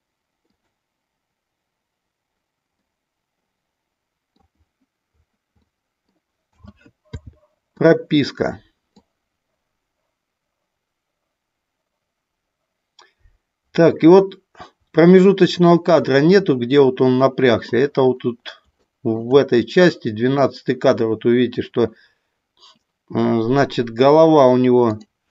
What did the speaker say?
Прописка. Так, и вот промежуточного кадра нету, где вот он напрягся. Это вот тут в этой части 12 кадр. Вот вы видите, что значит голова у него